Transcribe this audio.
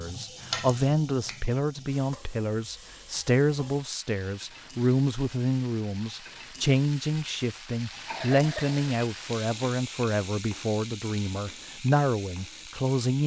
of endless pillars beyond pillars, stairs above stairs, rooms within rooms, changing, shifting, lengthening out forever and forever before the dreamer, narrowing, closing